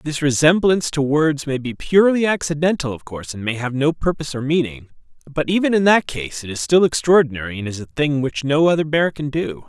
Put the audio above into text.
This resemblance to words may be purely accidental, of course, and may have no purpose or meaning, but even in that case, it is still extraordinary and is a thing which no other bear can do.